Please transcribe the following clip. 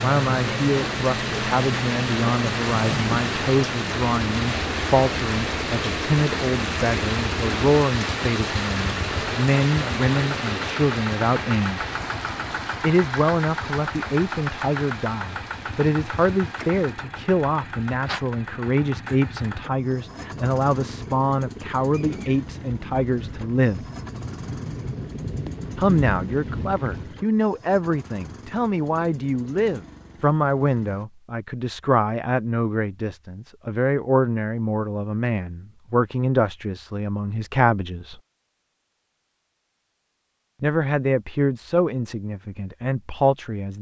While my heel thrust out again beyond the horizon, my toes were drawing me, faltering, like a timid old beggar, into a roaring spate of men, women, and children without end. It is well enough to let the ape and tiger die, but it is hardly fair to kill off the natural and courageous apes and tigers, and allow the spawn of cowardly apes and tigers to live. Come now, you're clever. You know everything. Tell me, why do you live? From my window I could descry, at no great distance, a very ordinary mortal of a man, working industriously among his cabbages. Never had they appeared so insignificant and paltry as